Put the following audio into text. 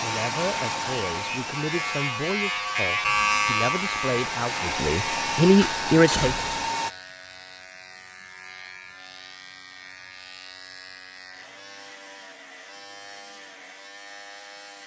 Whenever, as boys, we committed some boyish fault, he never displayed outwardly any irritation.